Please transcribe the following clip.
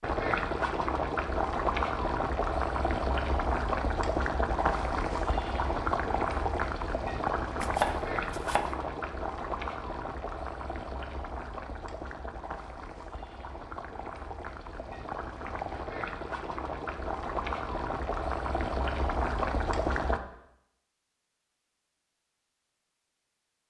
(no speech)